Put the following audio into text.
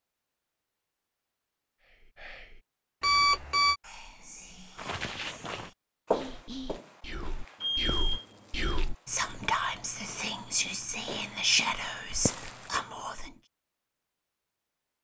Sometimes the things you see in the shadows are more than